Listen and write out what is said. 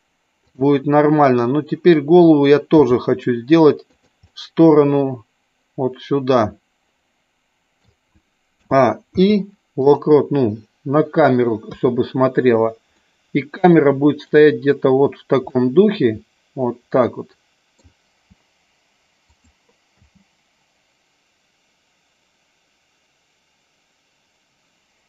будет нормально. Но теперь голову я тоже хочу сделать в сторону вот сюда. И локрот, на камеру, чтобы смотрела. И камера будет стоять где-то вот в таком духе. Вот так вот.